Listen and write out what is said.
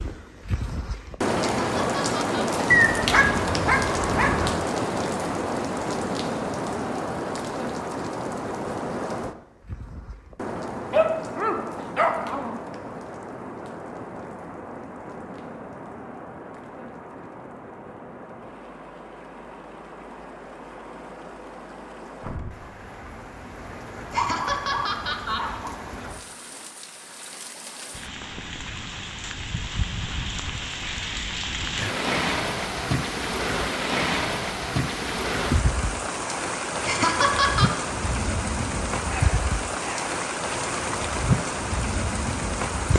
(no speech)